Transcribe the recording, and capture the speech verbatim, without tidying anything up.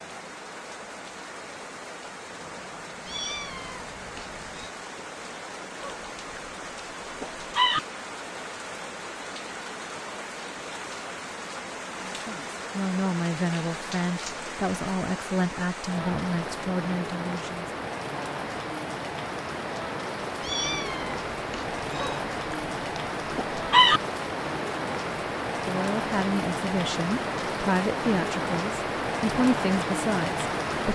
No, no, my venerable friend. That was all excellent acting about my extraordinary delusions. The Royal Academy Exhibition, private theatricals, and twenty things besides. But